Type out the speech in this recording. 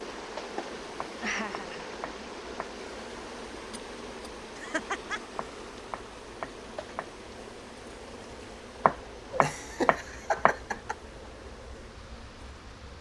(no speech)